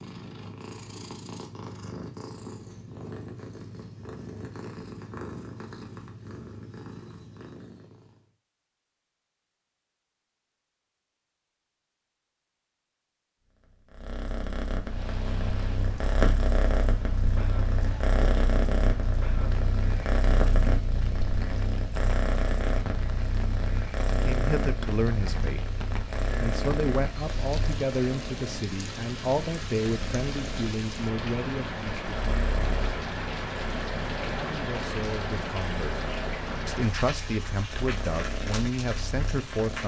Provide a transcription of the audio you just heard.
To learn his fate, and so they went up all together into the city, and all that day with friendly feelings made ready of peace with having their souls with converse. Entrust the attempt to a dove when ye have sent her forth